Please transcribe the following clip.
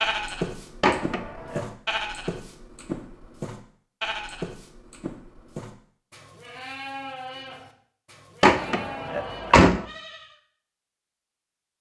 (no speech)